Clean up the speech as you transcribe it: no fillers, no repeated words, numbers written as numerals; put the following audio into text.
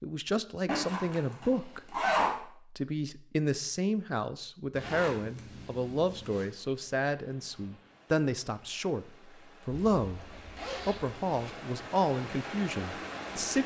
It was just like something in a book. To be in the same house with the heroine of a love story so sad and sweet. Then they stopped short, for lo! Upper Hall was all in confusion.